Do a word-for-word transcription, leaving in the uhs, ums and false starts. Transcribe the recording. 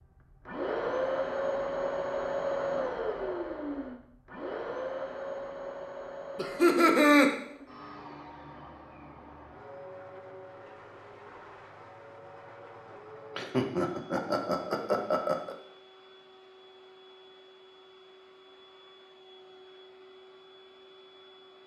(no speech)